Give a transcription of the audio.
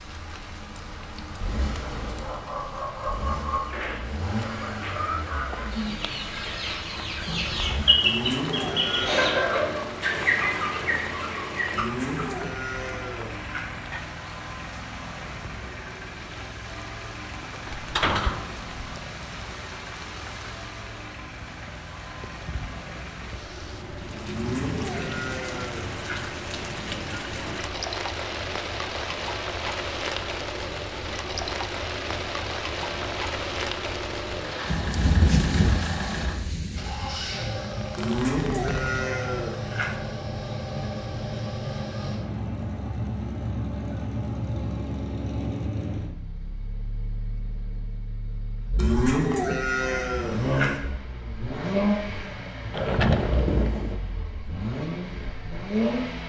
(no speech)